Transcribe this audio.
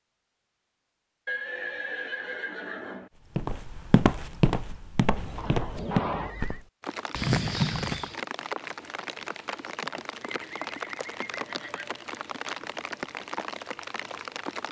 (no speech)